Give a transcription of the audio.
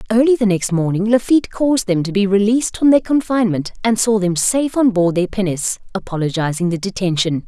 Early the next morning, Lafitte caused them to be released from their confinement and saw them safe on board their pinnace, apologizing the detention.